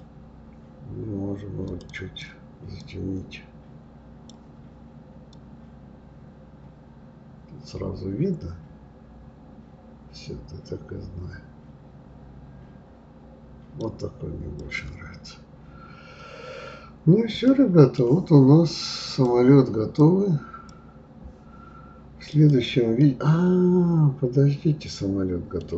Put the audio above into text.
Можно вот чуть затемнить. Тут сразу видно. Все это так и знаю. Вот такой мне больше нравится. Ну и все, ребята, вот у нас самолет готовый. В следующем видео... подождите, самолет готов.